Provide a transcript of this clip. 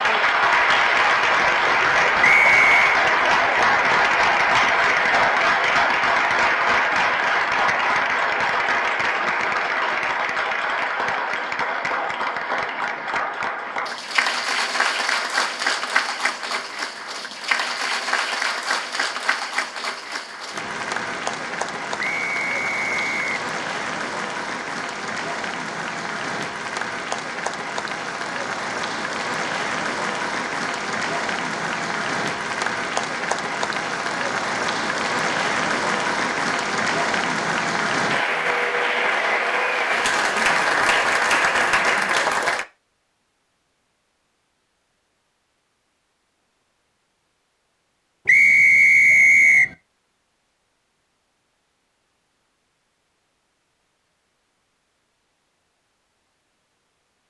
(no speech)